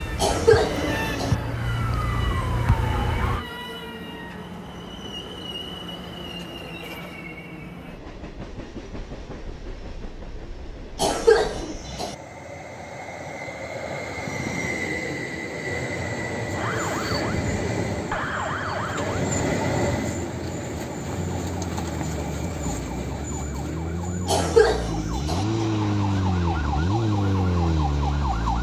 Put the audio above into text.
(no speech)